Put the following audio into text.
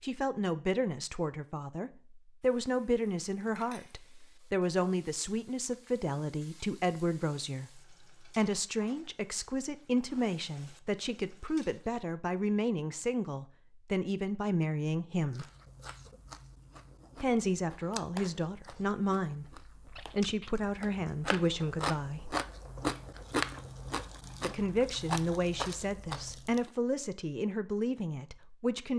She felt no bitterness toward her father. There was no bitterness in her heart. There was only the sweetness of fidelity to Edward Rozier, and a strange, exquisite intimation that she could prove it better by remaining single than even by marrying him. Pansy's, after all, his daughter, not mine, and she put out her hand to wish him goodbye. The conviction in the way she said this, and a felicity in her believing it, which